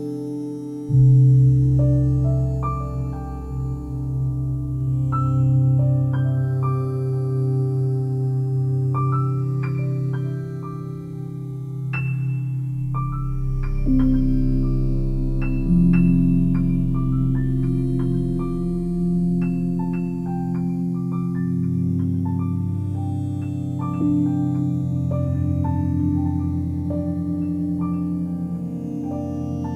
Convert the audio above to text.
(no speech)